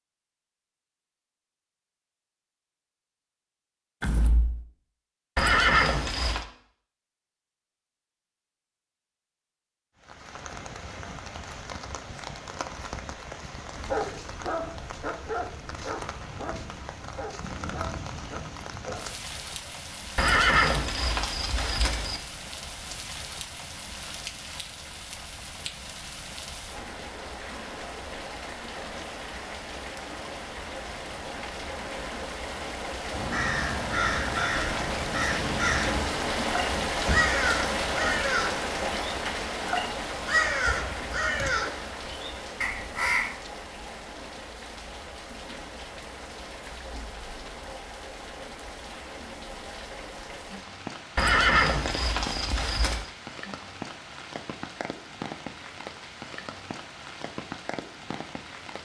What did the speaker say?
(no speech)